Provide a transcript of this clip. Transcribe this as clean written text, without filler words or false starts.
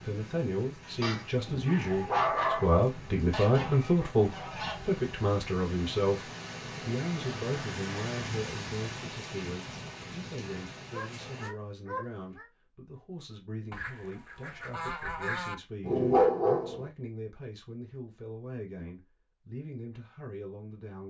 Nathaniel seemed just as usual, suave, dignified, and thoughtful, perfect master of himself. The arms of both of them lay ahead of their pursuers. As they went, there was a sudden rise in the ground, but the horses, breathing heavily, dashed up it at racing speed, not slackening their pace when the hill fell away again, leaving them to hurry along the down